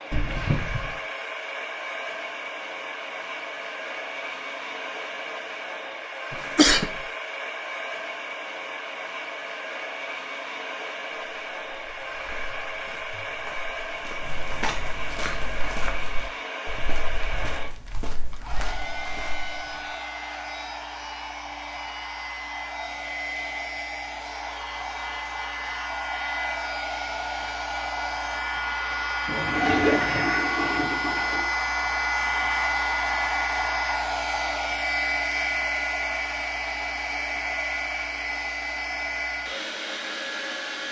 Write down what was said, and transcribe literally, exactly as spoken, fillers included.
(no speech)